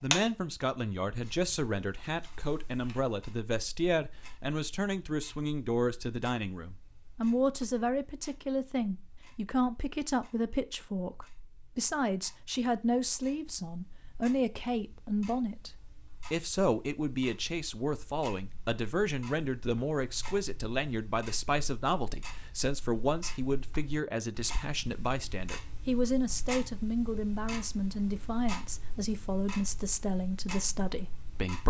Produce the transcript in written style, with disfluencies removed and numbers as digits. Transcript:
The man from Scotland Yard had just surrendered hat, coat and umbrella to the vestiaire and was turning through swinging doors to the dining room. "And water's a very particular thing. You can't pick it up with a pitchfork. Besides, she had no sleeves on, only a cape and bonnet." If so, it would be a chase worth following, a diversion rendered the more exquisite to Lanyard by the spice of novelty, since for once he would figure as a dispassionate bystander. He was in a state of mingled embarrassment and defiance as he followed Mr Stelling to the study. Bing